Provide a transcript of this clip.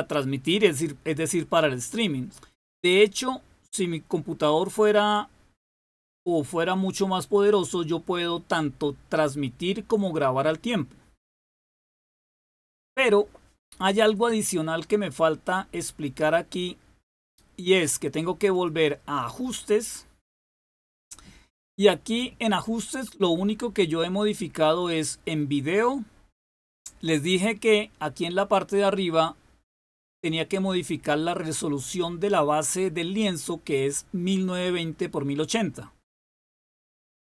transmitir, es decir, para el streaming. De hecho, si mi computador fuera mucho más poderoso, yo puedo tanto transmitir como grabar al tiempo. Pero hay algo adicional que me falta explicar aquí, y es que tengo que volver a ajustes. Y aquí en ajustes lo único que yo he modificado es en video. Les dije que aquí en la parte de arriba tenía que modificar la resolución de la base del lienzo, que es 1920 x 1080.